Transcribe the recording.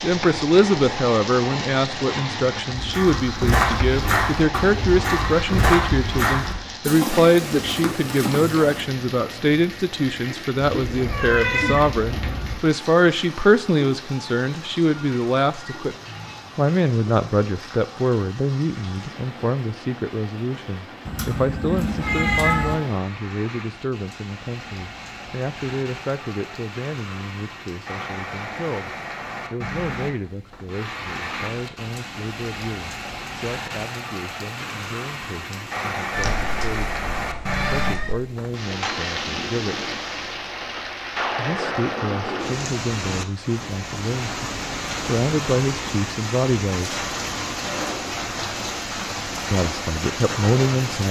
Empress Elizabeth, however, when asked what instructions she would be pleased to give, with her characteristic Russian patriotism, had replied that she could give no directions about state institutions, for that was the affair of the sovereign. But as far as she personally was concerned, she would be the last to quit. My men would not budge a step forward. They mutinied and formed a secret resolution. If I still insisted upon going on, to raise a disturbance in the country, and after they had effected it, to abandon me, in which case I should have been killed. There was no negative exploration that required endless labor of years, self-abnegation, enduring patience, and a self-assertive, such as ordinary men give it. In this state dress, King Hugenbo received Michael Williamson, surrounded by his chiefs and bodyguards. Satisfied, they kept moaning and sighing.